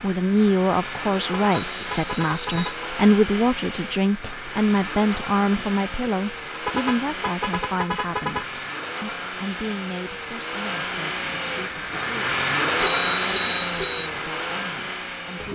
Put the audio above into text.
"With a meal of coarse rice," said the master, "and with water to drink, and my bent arm for my pillow, even thus I can find happiness." And being made first minister to the chief of the police, he took the master about Edmund, and to